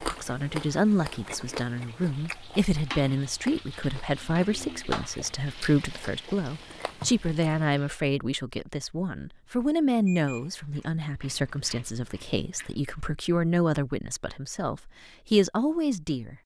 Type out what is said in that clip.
Sonnet, it is unlucky this was done in a room. If it had been in the street, we could have had 5 or 6 witnesses to have proved the first blow. Cheaper than I am afraid we shall get this one. For when a man knows, from the unhappy circumstances of the case, that you can procure no other witness but himself, he is always dear.